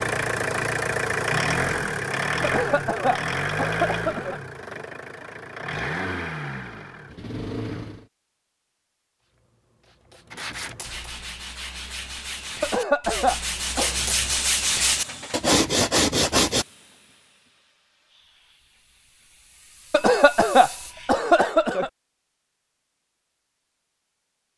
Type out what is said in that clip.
(no speech)